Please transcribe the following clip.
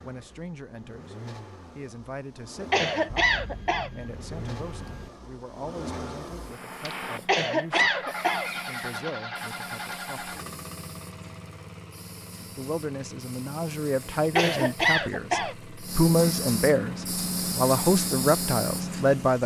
When a stranger enters, he is invited to sit down, and at Santa Rosa, we were always presented with a cup of charusa, in Brazil with a cup of coffee. The wilderness is a menagerie of tigers and tapirs, pumas and bears, while a host of reptiles, led by the